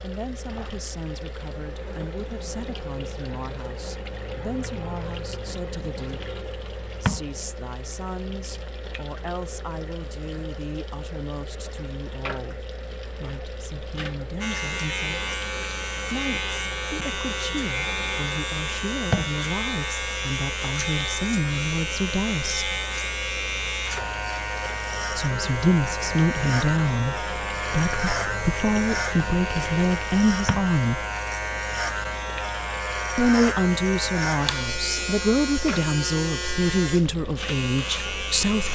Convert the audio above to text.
And then some of his sons recovered, and would have set upon Sir Marhaus. Then Sir Marhaus said to the duke, Cease thy sons, or else I will do the uttermost to you all. Knight, said he and the damsel, and said, Knights, be of good cheer, for you are sure of your lives, and that I heard say my lord Sir Darras. So Sir Dinas smote him down, but withal he brake his leg and his arm. Turn we unto Sir Marhaus, that rode with a damsel of 30 winter of age, south